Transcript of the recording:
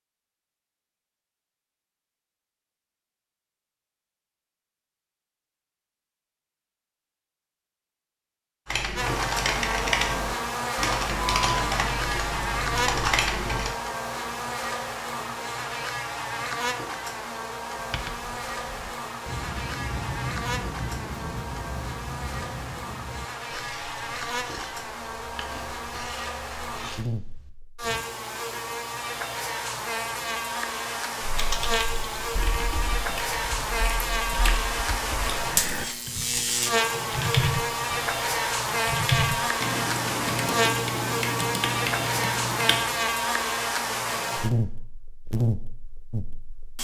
(no speech)